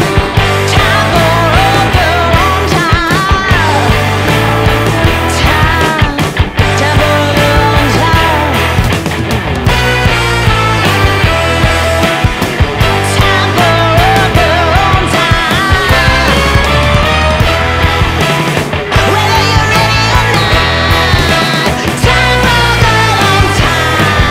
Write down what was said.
(no speech)